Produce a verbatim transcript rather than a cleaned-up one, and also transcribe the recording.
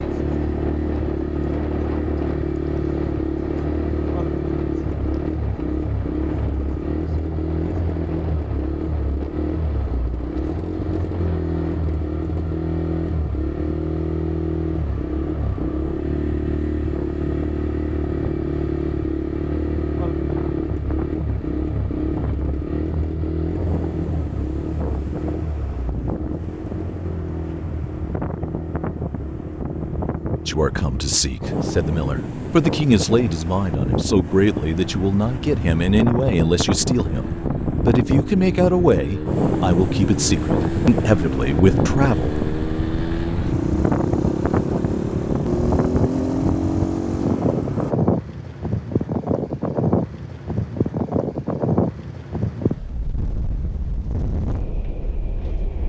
You are come to seek, said the miller, for the king has laid his mind on him so greatly that you will not get him in any way unless you steal him. But if you can make out a way, I will keep it secret, inevitably with travel.